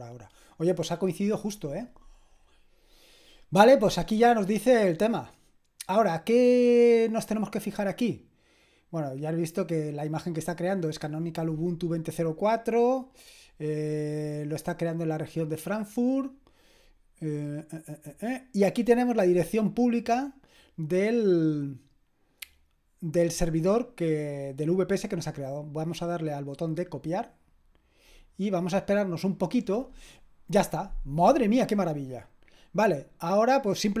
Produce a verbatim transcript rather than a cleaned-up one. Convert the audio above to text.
ahora. Oye, pues ha coincidido justo, ¿eh? Vale, pues aquí ya nos dice el tema. Ahora, ¿qué nos tenemos que fijar aquí? Bueno, ya he visto que la imagen que está creando es Canonical Ubuntu veinte cero cuatro, eh, lo está creando en la región de Frankfurt, eh, eh, eh, eh, y aquí tenemos la dirección pública del, del servidor que, del V P S que nos ha creado. Vamos a darle al botón de copiar y vamos a esperarnos un poquito. Ya está. ¡Madre mía, qué maravilla! Vale, ahora pues simplemente